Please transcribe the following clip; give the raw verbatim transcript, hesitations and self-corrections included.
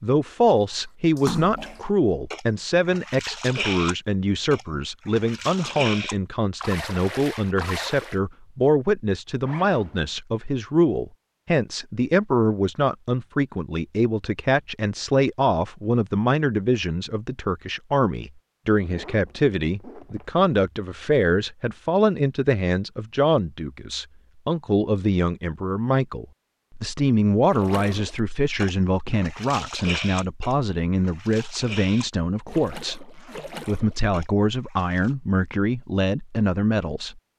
Though false, he was not cruel, and seven ex-emperors and usurpers, living unharmed in Constantinople under his scepter, bore witness to the mildness of his rule. Hence, the emperor was not unfrequently able to catch and slay off one of the minor divisions of the Turkish army. During his captivity, the conduct of affairs had fallen into the hands of John Ducas, uncle of the young Emperor Michael. The steaming water rises through fissures in volcanic rocks and is now depositing in the rifts of veined stone of quartz, with metallic ores of iron, mercury, lead, and other metals.